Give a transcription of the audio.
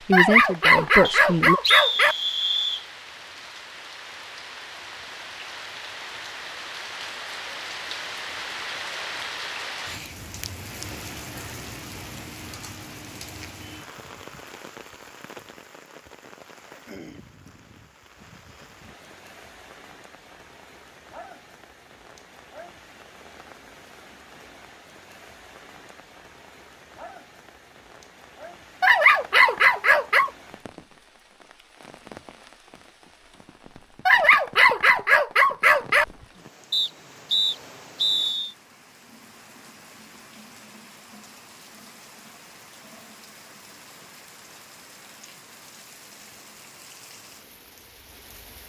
He was answered by a burst from the...